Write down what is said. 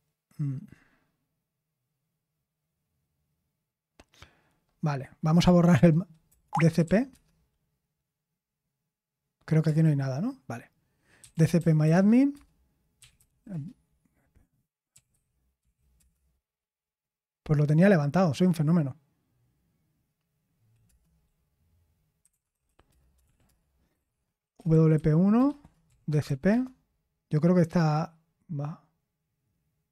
Vale, vamos a borrar el DCP. Creo que aquí no hay nada, ¿no? Vale. DCP-myadmin. Pues lo tenía levantado, soy un fenómeno. WP1, DCP. Yo creo que está... Va.